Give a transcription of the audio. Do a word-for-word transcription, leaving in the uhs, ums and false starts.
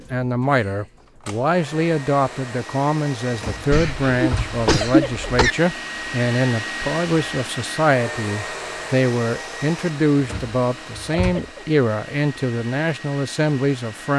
and the Mitre wisely adopted the Commons as the third branch of the legislature, and in the progress of society they were introduced about the same era into the National Assemblies of France